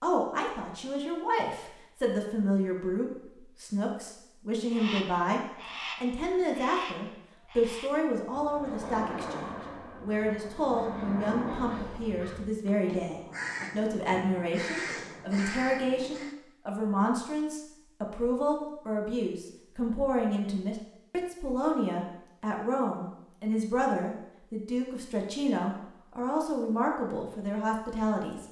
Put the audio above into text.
"Oh, I thought she was your wife," said the familiar brute, Snooks, wishing him goodbye. And 10 minutes after, the story was all over the stock exchange, where it is told when young Pump appears to this very day. Notes of admiration, of interrogation, of remonstrance, approval, or abuse come pouring into Mr. Fritz Polonia at Rome, and his brother, the Duke of Strachino, are also remarkable for their hospitalities.